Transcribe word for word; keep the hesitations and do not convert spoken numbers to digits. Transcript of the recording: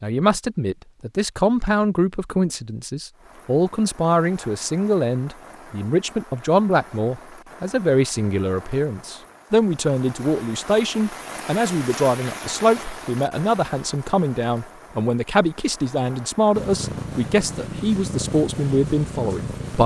Now you must admit that this compound group of coincidences, all conspiring to a single end, the enrichment of John Blackmore, has a very singular appearance. Then we turned into Waterloo Station, and as we were driving up the slope, we met another hansom coming down, and when the cabbie kissed his hand and smiled at us, we guessed that he was the sportsman we had been following.